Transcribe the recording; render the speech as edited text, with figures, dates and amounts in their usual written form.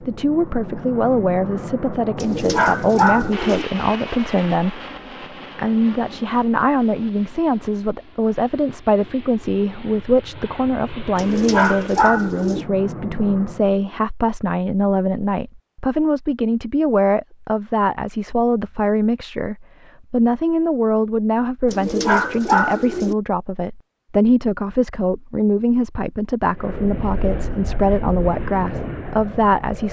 The two were perfectly well aware of the sympathetic interest that old Matthew took in all that concerned them, and that she had an eye on their evening séances was evidenced by the frequency with which the corner of a blind in the window of the garden-room was raised between, say, 9:30 and 11 at night. Puffin was beginning to be aware of that as he swallowed the fiery mixture, but nothing in the world would now have prevented his drinking every single drop of it. Then he took off his coat, removing his pipe and tobacco from the pockets, and spread it on the wet grass. Of that as he